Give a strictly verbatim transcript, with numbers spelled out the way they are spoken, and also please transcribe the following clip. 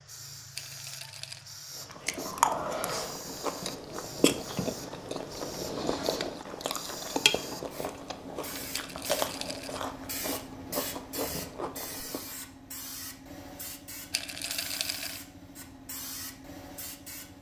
(no speech)